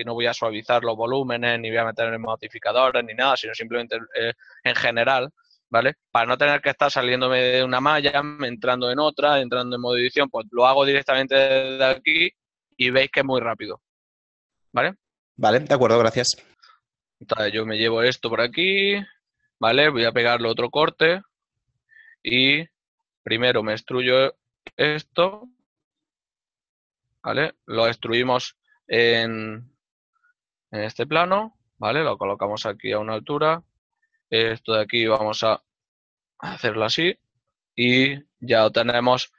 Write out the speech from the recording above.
no voy a suavizar los volúmenes, ni voy a meter modificadores, ni nada, sino simplemente en general, ¿vale? Para no tener que estar saliéndome de una malla, entrando en otra, entrando en modo edición, pues lo hago directamente desde aquí y veis que es muy rápido, ¿vale? Vale, de acuerdo, gracias. Entonces yo me llevo esto por aquí, ¿vale? Voy a pegarle otro corte y primero me extruyo esto, ¿vale? Lo extruimos en este plano, ¿vale? Lo colocamos aquí a una altura. Esto de aquí vamos a hacerlo así y ya obtenemos